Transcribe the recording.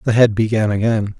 The head began again.